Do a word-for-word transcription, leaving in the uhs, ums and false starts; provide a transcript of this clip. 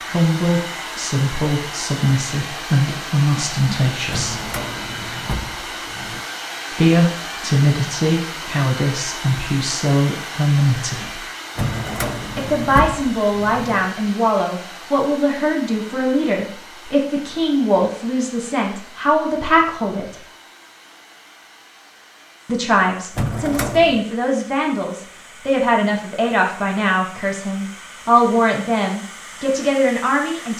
Humble, simple, submissive, and unostentatious. Fear, timidity, cowardice, and pusillanimity. If the bison bull lie down and wallow, what will the herd do for a leader? If the king wolf lose the scent, how will the pack hold it? The tribes, send to Spain for those vandals. They have had enough of Adolf by now, curse him. I'll warrant them. Get together an army and